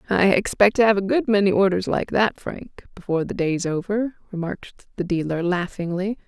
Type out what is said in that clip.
"I expect to have a good many orders like that, Frank, before the day's over," remarked the dealer laughingly.